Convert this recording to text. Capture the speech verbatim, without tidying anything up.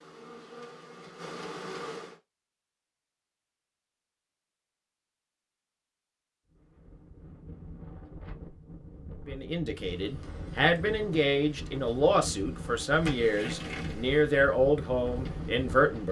Been indicated had been engaged in a lawsuit for some years near their old home in Württemberg.